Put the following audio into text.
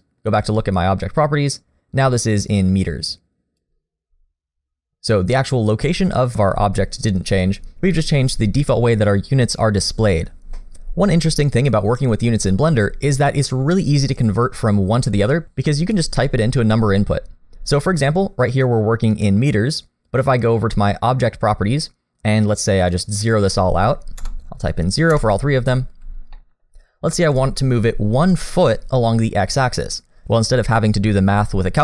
Go back to look at my object properties. Now this is in meters. So the actual location of our object didn't change. We've just changed the default way that our units are displayed. One interesting thing about working with units in Blender is that it's really easy to convert from one to the other because you can just type it into a number input. So for example, right here we're working in meters, but if I go over to my object properties and let's say I just zero this all out, I'll type in 0 for all three of them. Let's say I want to move it 1 foot along the x-axis. Well, instead of having to do the math with a calculator,